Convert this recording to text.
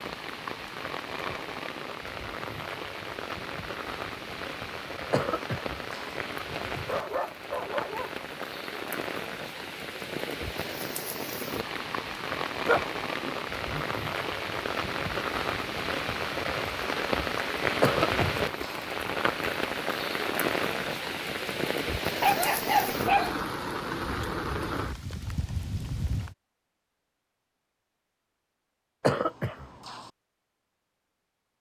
(no speech)